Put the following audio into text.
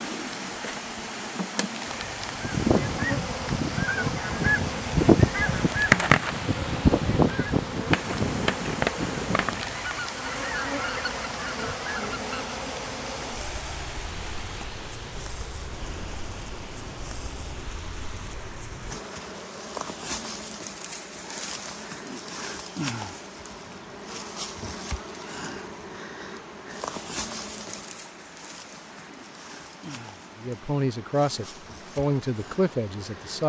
You have ponies across it, owing to the cliff edges at the side.